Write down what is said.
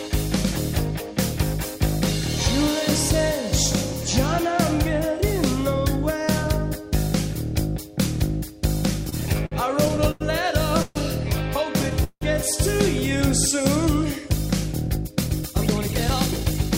(no speech)